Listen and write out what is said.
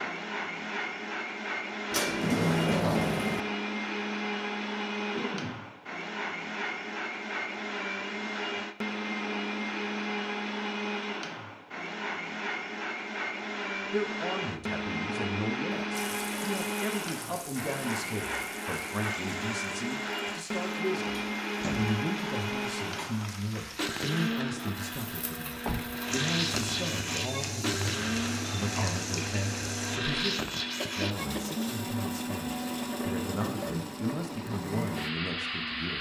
There are no tattoos and no walls. We have everything up and down the scale, from French indecency to stark wisdom. When we went to the house of the King's Miller, Amy asked them to stop it for them. They managed to start all over the world. The car, the tent, the position, now on 16 pounds funds. And economically, we must become one in the next 50 years.